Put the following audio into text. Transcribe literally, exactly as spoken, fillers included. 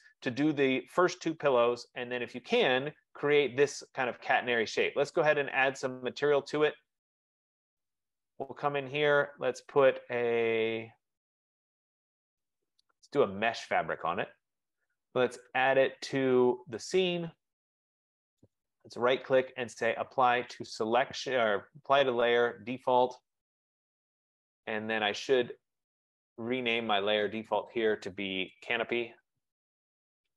to do the first two pillows. And then if you can, create this kind of catenary shape. Let's go ahead and add some material to it. We'll come in here. Let's put a, let's do a mesh fabric on it. Let's add it to the scene. Let's right click and say apply to selection or apply to layer default. And then I should rename my layer default here to be canopy.